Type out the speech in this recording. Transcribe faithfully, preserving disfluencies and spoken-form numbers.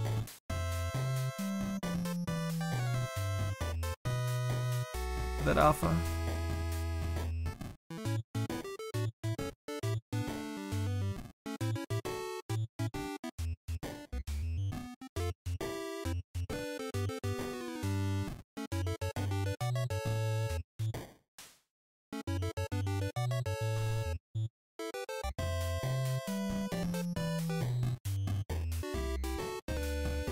That alpha.